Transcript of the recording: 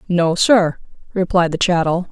"No, sir," replied the chattel.